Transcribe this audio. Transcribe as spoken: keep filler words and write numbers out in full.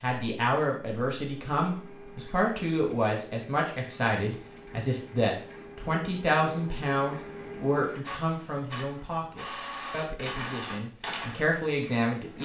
Had the hour of adversity come, Passepartout was as much excited as if the twenty thousand pounds were to come from his own pocket. He took up a position and carefully examined